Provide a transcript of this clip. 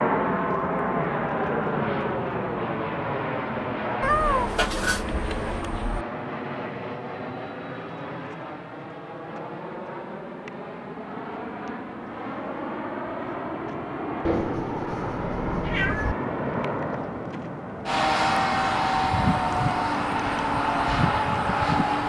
(no speech)